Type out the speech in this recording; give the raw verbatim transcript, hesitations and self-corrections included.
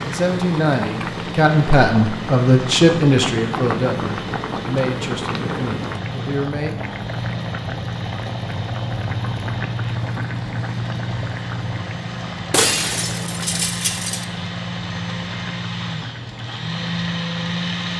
In seventeen ninety, Captain Patton of the ship industry of Philadelphia made Tristan da Cunha. Will you remain?